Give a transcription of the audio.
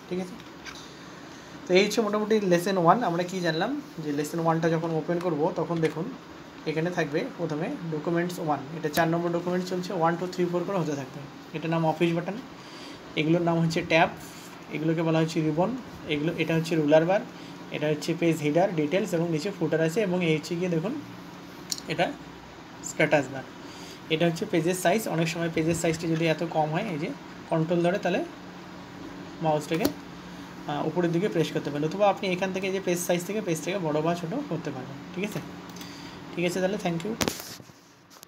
ঠিক আছে। তো এই হচ্ছে মোটামুটি লেসন 1। আমরা কি জানলাম যে লেসন 1টা যখন ওপেন করব তখন দেখুন এখানে থাকবে প্রথমে ডকুমেন্টস 1, এটা 4 নম্বর ডকুমেন্ট চলছে, 1 2 3 4 করে হতে থাকবে। এটার নাম অফিস বাটন, এগুলোর নাম হচ্ছে ট্যাব, এগুলোকে বলা হচ্ছে রিবন, এগুলো এটা হচ্ছে রুলার বার, এটা হচ্ছে পেজ হেডার ডিটেলস এবং নিচে ফুটার আছে, এবং এই হচ্ছে গিয়ে দেখুন এটা স্ট্যাটাস বার। এটা হচ্ছে পেজের সাইজ। অনেক সময় পেজের সাইজটা যদি এত কম হয় এই যে কন্ট্রোল ধরে তাহলে মাউসটাকে উপরের দিকে প্রেস করতে পারেন, অথবা আপনি এখান থেকে যে পেজ সাইজ থেকে পেজটাকে বড় বা ছোটো করতে পারবেন। ঠিক আছে, তাহলে থ্যাংক ইউ।